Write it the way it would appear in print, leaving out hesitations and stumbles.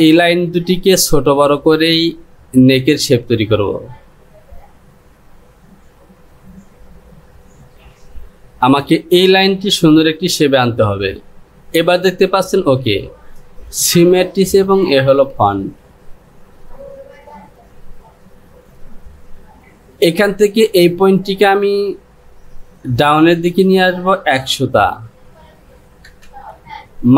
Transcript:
এই লাইন দুটিকে ছোট বড় করেই নেকের শেপ তৈরি করব। আমাকে এই লাইনটি সুন্দর একটি শেপে আনতে হবে। এবার দেখতে পাচ্ছেন ওকে, সিমেট্রিস এবং এ হলো ফন্ট। এখান থেকে এই পয়েন্টটিকে আমি ডাউনের দিকে নিয়ে আসবো 100টা।